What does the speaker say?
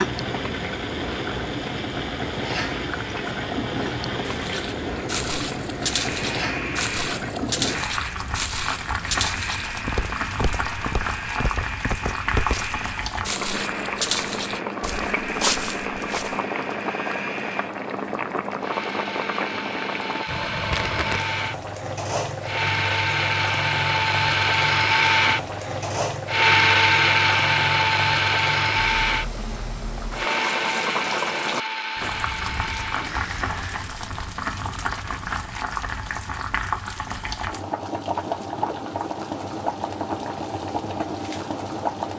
(no speech)